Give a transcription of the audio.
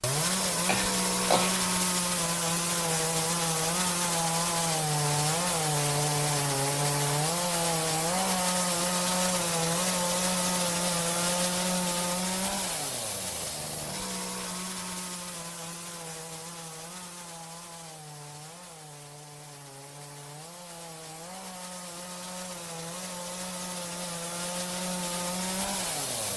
(no speech)